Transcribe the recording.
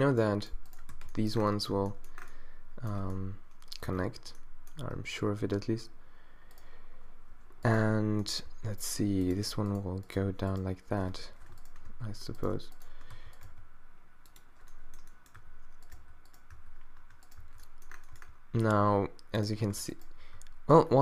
know that these ones will connect. I'm sure of it at least. And let's see, this one will go down like that, I suppose. Now, as you can see, well,